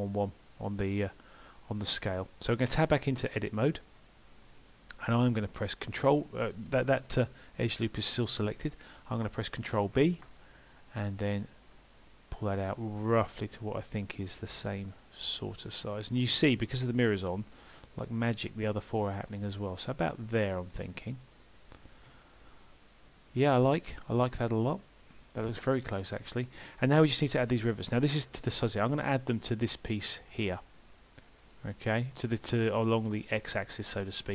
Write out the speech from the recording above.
on the scale. So we're going to tab back into edit mode, and I'm going to press Control. That edge loop is still selected. I'm going to press Control B, and then pull that out roughly to what I think is the same sort of size. And you see, because of the mirrors on, like magic, the other 4 are happening as well. So about there, I'm thinking. Yeah, I like that a lot. That looks very close actually. And now we just need to add these rivets. Now this is to the size here. I'm going to add them to this piece here. Okay, along the x-axis, so to speak.